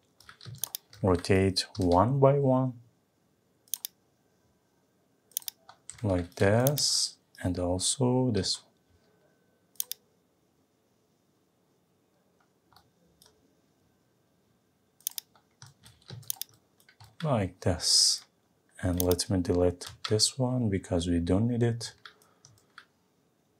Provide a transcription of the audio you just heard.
rotate one by one, like this, and also this one. Like this. And let me delete this one because we don't need it.